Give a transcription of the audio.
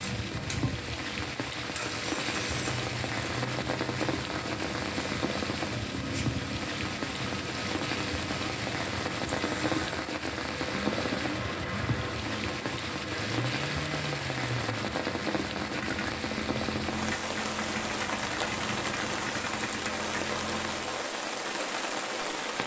(no speech)